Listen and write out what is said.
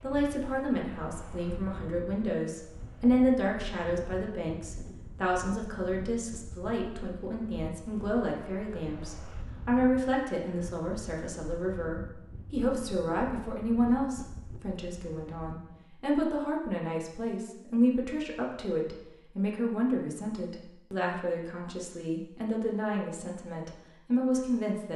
The lights of Parliament House gleam from 100 windows, and in the dark shadows by the banks, thousands of colored discs of light twinkle and dance and glow like fairy lamps, and are reflected in the silver surface of the river. He hopes to arrive before anyone else, Francesca went on, and put the harp in a nice place, and lead Patricia up to it, and make her wonder who sent it. He laughed rather consciously, and though denying the sentiment, Emma was convinced that